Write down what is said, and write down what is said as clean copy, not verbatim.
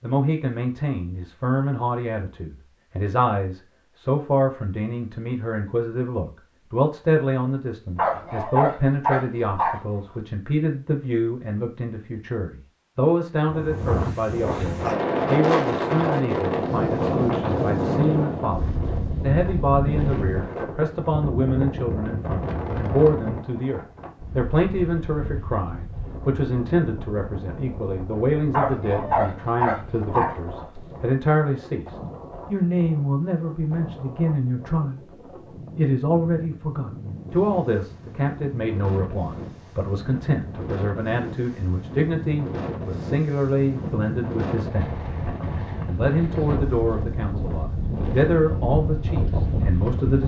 The Mohican maintained his firm and haughty attitude, and his eyes, so far from deigning to meet her inquisitive look, dwelt steadily on the distance, as though it penetrated the obstacles which impeded the view and looked into futurity. Though astounded at first by the uproar, Hayward was soon enabled to find its solution by the scene that followed. The heavy body in the rear pressed upon the women and children in front, and bore them to the earth. Their plaintive and terrific cry, which was intended to represent equally the wailings of the dead and the triumph of the victors, had entirely ceased. "Your name will never be mentioned again in your tribe. It is already forgotten." To all this the captive made no reply, but was content to preserve an attitude in which dignity was singularly blended with disdain, and led him toward the door of the council lodge. Thither all the chiefs and most of the